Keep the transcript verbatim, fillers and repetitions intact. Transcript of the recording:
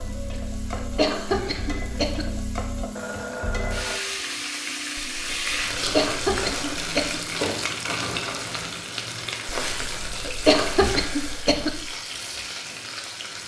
(no speech)